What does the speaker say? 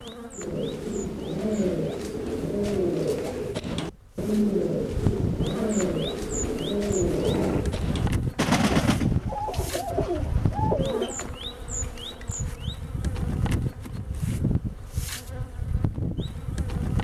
(no speech)